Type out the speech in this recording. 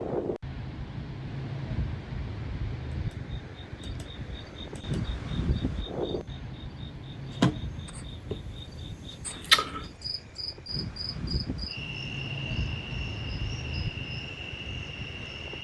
(no speech)